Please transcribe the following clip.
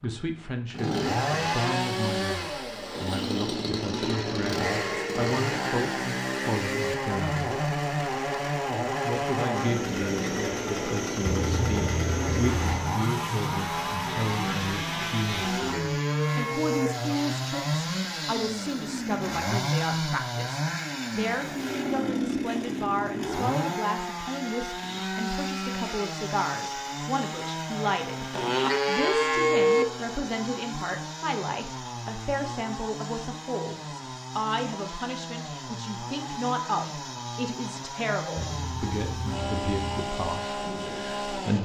Your sweet friendship is the balm of my life, and my love to her forever. I want to quote and follow my journey. What would I give you for personal esteem, with you children, home and human? Avoiding schools trips, I will soon discover by whom they are practiced. There, sit down in the splendid bar and swallow a glass of plain whiskey and purchased a couple of cigars, one of which he lighted. This, to him, represented in part my life, a fair sample of what the whole. I have a punishment which you think not of. It is terrible. Forget and forgive the past.